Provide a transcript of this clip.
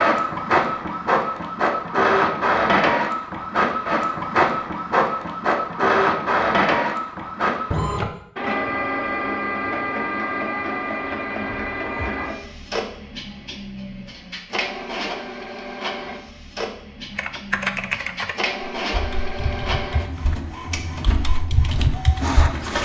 (no speech)